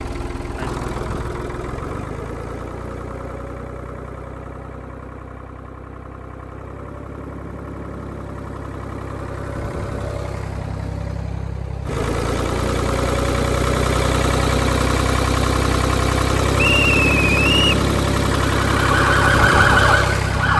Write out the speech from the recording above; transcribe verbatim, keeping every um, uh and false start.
(no speech)